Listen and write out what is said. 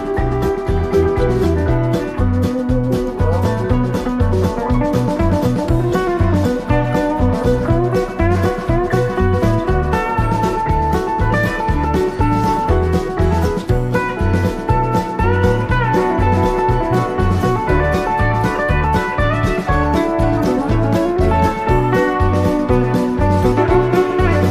(no speech)